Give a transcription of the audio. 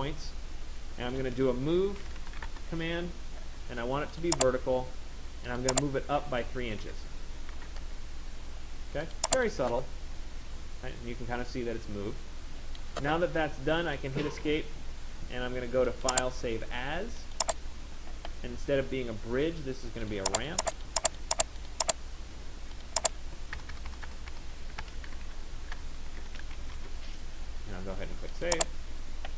points, and I'm going to do a move command, and I want it to be vertical, and I'm going to move it up by 3 inches. Okay, very subtle. Right? And you can kind of see that it's moved. Now that that's done, I can hit escape, and I'm going to go to File, Save As. And instead of being a bridge, this is going to be a ramp. And I'll go ahead and click Save.